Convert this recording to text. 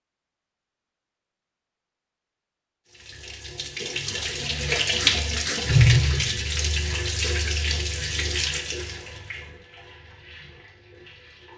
(no speech)